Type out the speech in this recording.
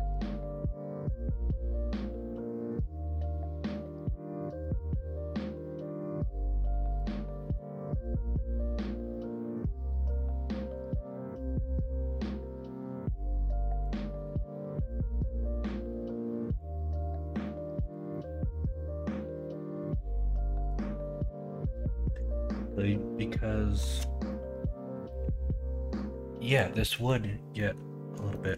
Because yeah, this would get a little bit